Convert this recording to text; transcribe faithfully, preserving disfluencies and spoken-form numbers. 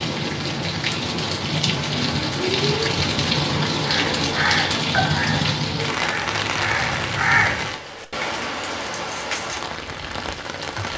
(no speech)